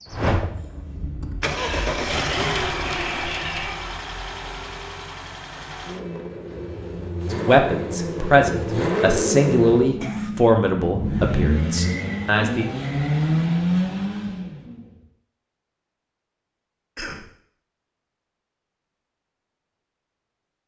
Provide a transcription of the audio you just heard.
Weapons present a singularly formidable appearance, as the